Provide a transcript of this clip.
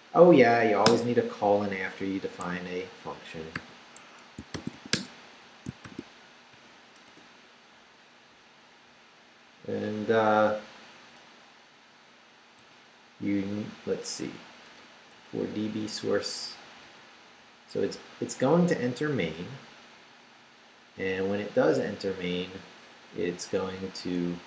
Oh yeah, you always need a colon after you define a function. And let's see, for DB source, so it's going to enter main, and when it does enter main, it's going to